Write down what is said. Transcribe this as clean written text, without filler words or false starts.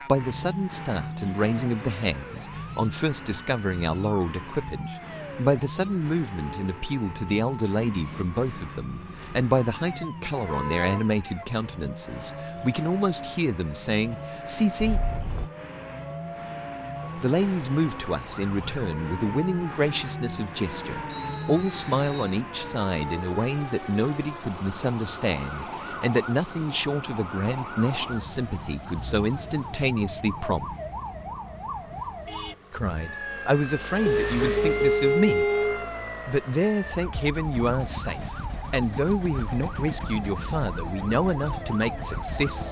By the sudden start and raising of the hands on first discovering our laurelled equipage, by the sudden movement and appeal to the elder lady from both of them, and by the heightened colour on their animated countenances, we can almost hear them saying, "Si, si." The ladies move to us in return with a winning graciousness of gesture, all smile on each side in a way that nobody could misunderstand, and that nothing short of a grand national sympathy could so instantaneously prompt. Cried, "I was afraid that you would think this of me. But there, thank heaven, you are safe, and though we have not rescued your father, we know enough to make success